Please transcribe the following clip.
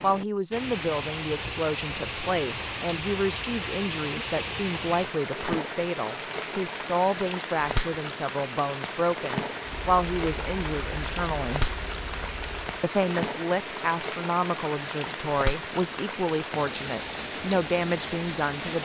While he was in the building the explosion took place, and he received injuries that seemed likely to prove fatal, his skull being fractured and several bones broken, while he was injured internally. The famous Lick Astronomical Observatory was equally fortunate, no damage being done to the